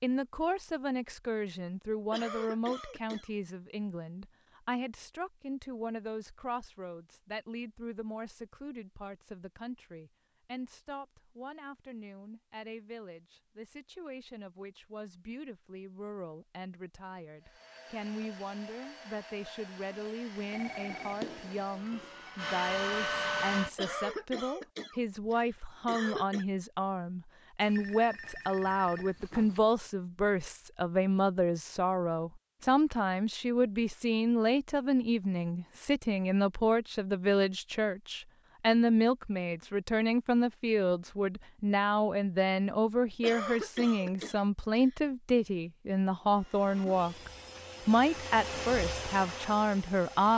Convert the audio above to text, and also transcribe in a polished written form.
In the course of an excursion through one of the remote counties of England, I had struck into one of those crossroads that lead through the more secluded parts of the country, and stopped one afternoon at a village, the situation of which was beautifully rural and retired. Can we wonder that they should readily win a heart young, guileless, and susceptible? His wife hung on his arm, and wept aloud with the convulsive bursts of a mother's sorrow. Sometimes she would be seen late of an evening, sitting in the porch of the village church, and the milkmaids returning from the fields would now and then overhear her singing some plaintive ditty in the hawthorn walk. Might at first have charmed her eye,